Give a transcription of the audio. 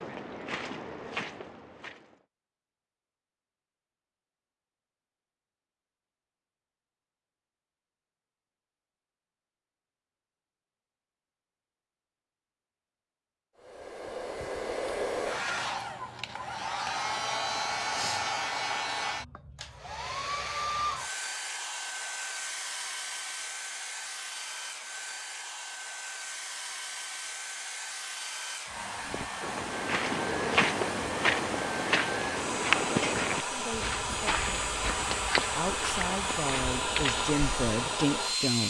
Outside guard is Dinford Dinkstone.